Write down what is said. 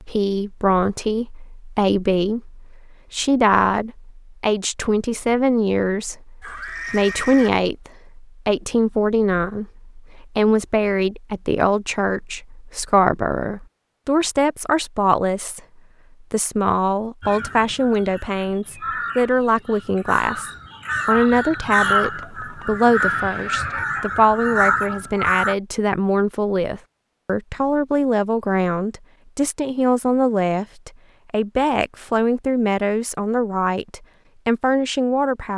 P. Bronte, A.B. She died, aged 27 years, May 28, 1849, and was buried at the Old Church, Scarborough. Doorsteps are spotless. The small, old-fashioned window panes glitter like looking glass. On another tablet, below the first, the following record has been added to that mournful list. Tolerably level ground, distant hills on the left, a beck flowing through meadows on the right, and furnishing water power